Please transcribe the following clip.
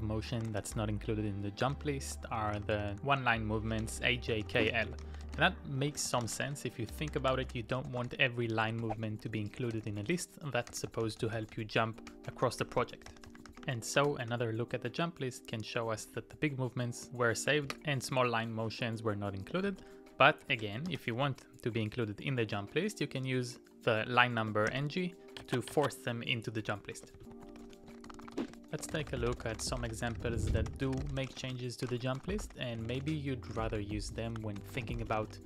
motion that's not included in the jump list are the one-line movements AJKL. And that makes some sense. If you think about it, you don't want every line movement to be included in a list that's supposed to help you jump across the project. And so another look at the jump list can show us that the big movements were saved and small line motions were not included. But again, if you want them to be included in the jump list, you can use the line number ng to force them into the jump list. Let's take a look at some examples that do make changes to the jump list, and maybe you'd rather use them when thinking about